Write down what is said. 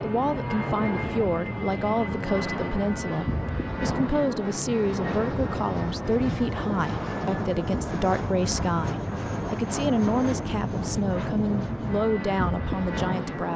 The wall that confined the fjord, like all of the coast of the peninsula, was composed of a series of vertical columns 30 feet high, projected against the dark grey sky. I could see an enormous cap of snow coming low down upon the giant's brow.